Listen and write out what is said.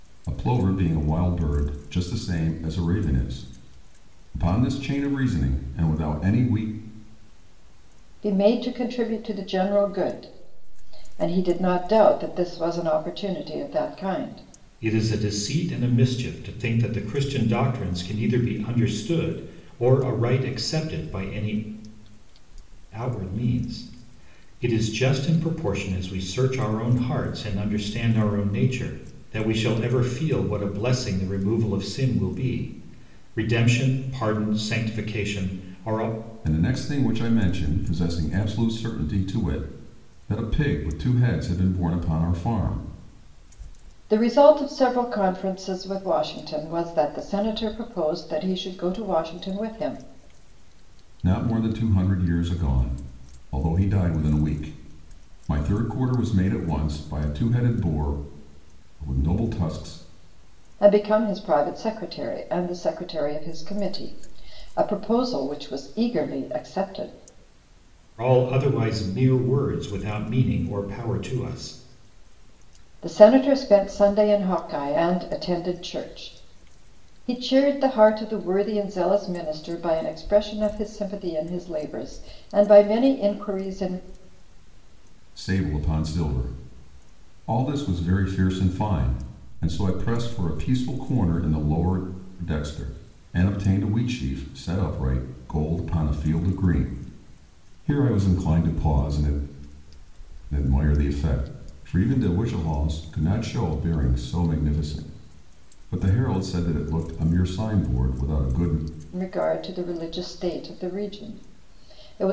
a plover being a wild bird just the same as a raven is. Upon this chain of reasoning, and without any be made to contribute to the general good, and he did not doubt that this was an opportunity of that kind. It is a deceit and a mischief to think that the Christian doctrines can either be understood or aright accepted by any outward means. It is just in proportion as we search our own hearts and understand our own nature that we shall ever feel what a blessing the removal of sin will be. Redemption, pardon, sanctification are all. And the next thing which I mentioned, possessing absolute certainty, to wit, that a pig with 2 heads had been born upon our farm. The result of several conferences with Washington was that the senator proposed that he should go to Washington with him. Not more than 200 years agone, although he died within a week. My 3rd quarter was made at once by a 2-headed boar with noble tusks, and become his private secretary and the secretary of his committee, a proposal which was eagerly accepted. All otherwise mere words without meaning or power to us. The senator spent Sunday in Hawkeye and attended church. He cheered the heart of the worthy and zealous minister by an expression of his sympathy in his labors, and by many inquiries in sable upon silver. All this was very fierce and fine, and so I pressed for a peaceful corner in the lower dexter, and obtained a wheat sheaf set upright, gold upon a field of green. Here I was inclined to pause and admire the effect, for even the Wishahaws could not show a bearing so magnificent. But the herald said that it looked a mere signboard without a good regard to the religious state of the region.